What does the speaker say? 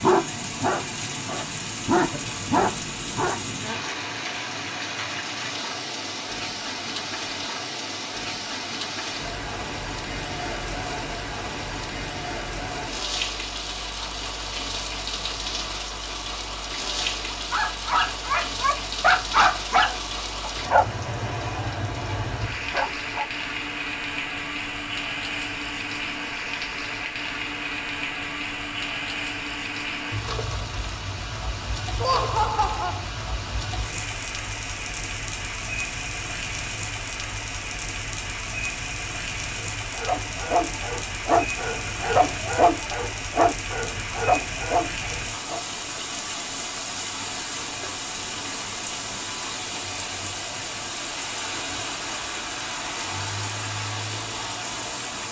(no speech)